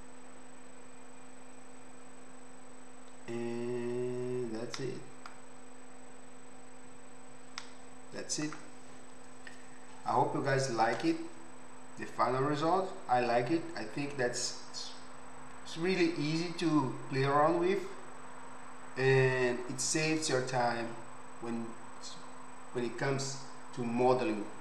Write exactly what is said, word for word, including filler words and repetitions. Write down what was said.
And that's it. That's it. I hope you guys like it. The final result, I like it. I think that's it's really easy to play around with, and it saves your time when when it comes to modeling